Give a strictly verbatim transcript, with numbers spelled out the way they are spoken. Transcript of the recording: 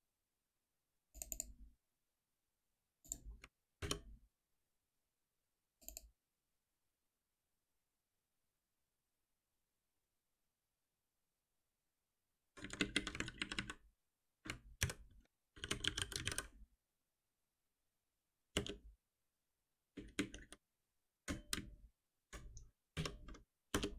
(no speech)